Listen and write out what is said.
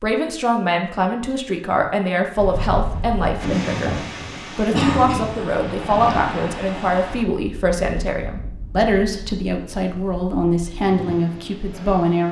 Brave and strong men climb into a streetcar and they are full of health and life and vigor. But a few blocks up the road, they fall out backwards and inquire feebly for a sanitarium. Letters to the outside world on this handling of Cupid's bow and arrow